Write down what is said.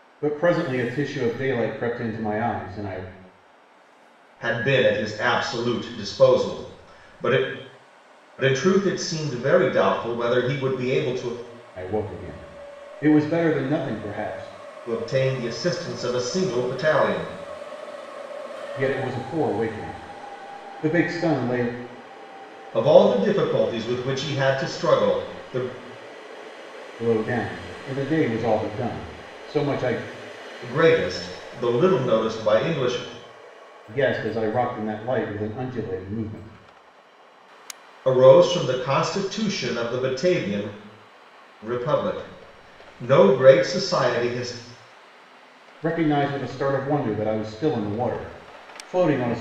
But presently a tissue of daylight crept into my eyes, and I had been at his absolute disposal. But in truth it seemed very doubtful whether he would be able to... I woke again. It was better than nothing, perhaps. To obtain the assistance of a single battalion. Yet it was a poor awakening. The big stun lay... Of all the difficulties with which he had to struggle, the... Below down, and the day was all but done. So much The greatest, though little noticed by English... guessed as I rocked in that light with an undulating movement. Arose from the constitution of the Batavian Republic. No great society has... Recognized with a start of wonder that I was still in the water, floating on a